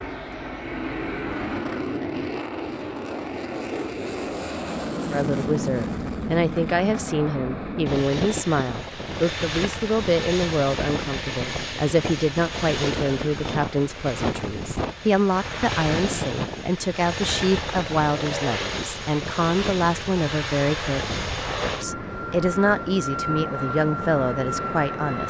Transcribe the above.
Brother Wizard, and I think I have seen him, even when he smiled, look the least little bit in the world uncomfortable, as if he did not quite enter into the captain's pleasantries. He unlocked the iron safe and took out the sheath of Wilder's letters, and conned the last one over very carefully, of course. It is not easy to meet with a young fellow that is quite honest,